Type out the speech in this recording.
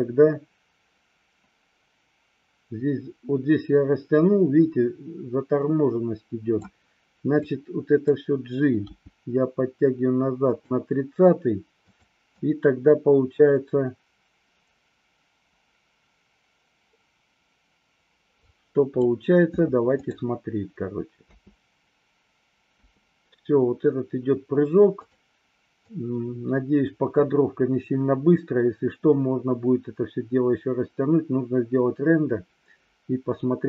Когда здесь, вот здесь я растянул, видите, заторможенность идет. Значит, вот это все G я подтягиваю назад на 30, и тогда получается, что получается, давайте смотреть, короче. Все, вот этот идет прыжок. Надеюсь, покадровка не сильно быстрая. Если что, можно будет это все дело еще растянуть. Нужно сделать рендер и посмотреть.